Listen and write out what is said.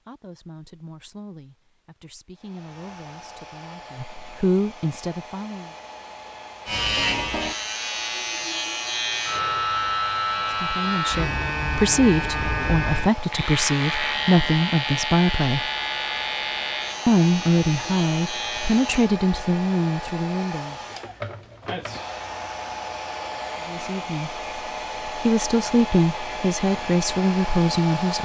Athos mounted more slowly, after speaking in a low voice to the lackey, who, instead of following, his companionship, perceived, or affected to perceive, nothing of this byplay. Sun, already high, penetrated into the room through the window. This evening he was still sleeping, his head gracefully reposing on his